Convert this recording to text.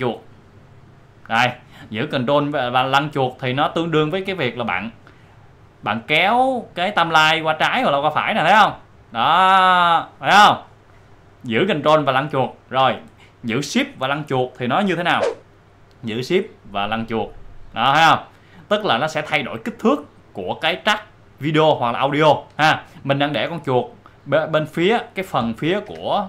chuột. Đây, giữ control và lăn chuột thì nó tương đương với cái việc là bạn kéo cái timeline qua trái hoặc là qua phải nè, thấy không? Đó, thấy không? Giữ control và lăn chuột. Rồi, giữ shift và lăn chuột thì nó như thế nào? Giữ shift và lăn chuột. Đó, thấy không? Tức là nó sẽ thay đổi kích thước của cái track video hoặc là audio ha. Mình đang để con chuột bên phía cái phần phía của